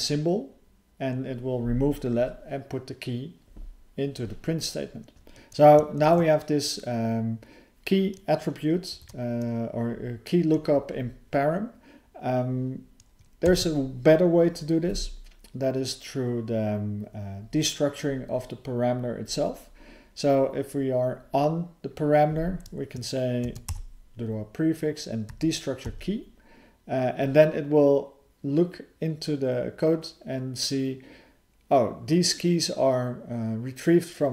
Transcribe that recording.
symbol, and it will remove the LED and put the key into the print statement. So now we have this key attribute or key lookup in param. There's a better way to do this. That is through the destructuring of the parameter itself. So if we are on the parameter, we can say do a prefix and destructure key, and then it will look into the code and see, oh, these keys are retrieved from